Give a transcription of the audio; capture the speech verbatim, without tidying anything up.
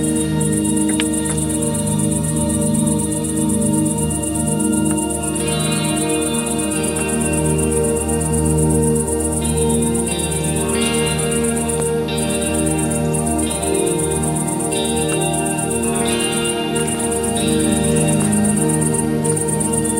(no speech)